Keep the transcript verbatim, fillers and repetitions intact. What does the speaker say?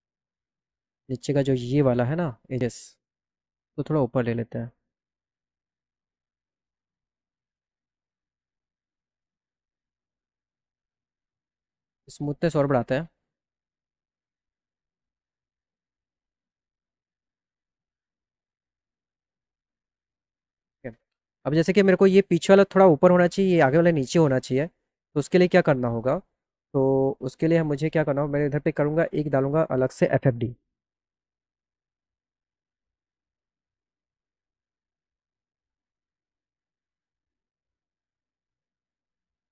नीचे का जो ये वाला है ना एजेस, तो थोड़ा ऊपर ले लेते हैं। स्मूथनेस और बढ़ाते हैं। अब जैसे कि मेरे को ये पीछे वाला थोड़ा ऊपर होना चाहिए, ये आगे वाला नीचे होना चाहिए, तो उसके लिए क्या करना होगा? तो उसके लिए मुझे क्या करना होगा, मैं इधर पे करूँगा, एक डालूंगा अलग से एफ एफ डी।